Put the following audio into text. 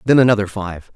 then another 5.